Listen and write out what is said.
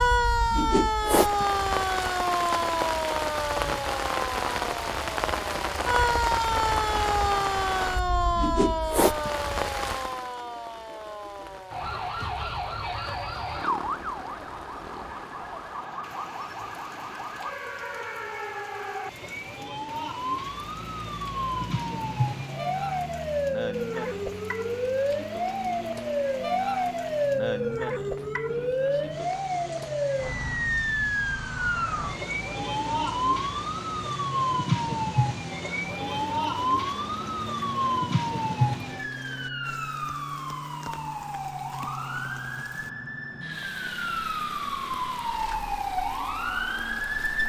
(no speech)